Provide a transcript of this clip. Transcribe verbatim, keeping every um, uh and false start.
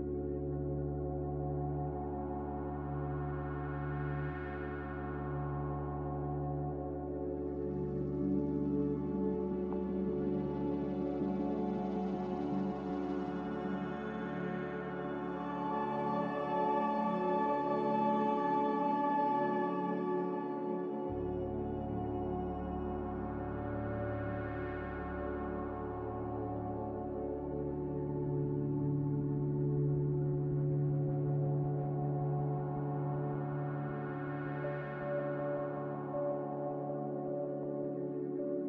(no speech)